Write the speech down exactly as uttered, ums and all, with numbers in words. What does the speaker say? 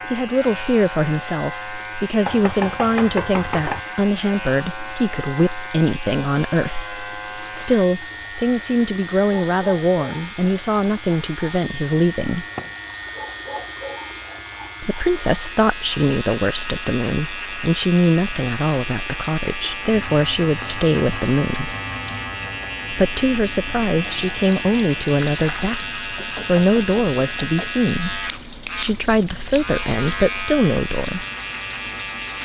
He had little fear for himself, because he was inclined to think that, unhampered, he could whip anything on Earth. Still, things seemed to be growing rather warm, and he saw nothing to prevent his leaving. The princess thought she knew the worst of the moon, and she knew nothing at all about the cottage. Therefore she would stay with the moon. But to her surprise, she came only to another bath, for no door was to be seen. She tried the further end, but still no door.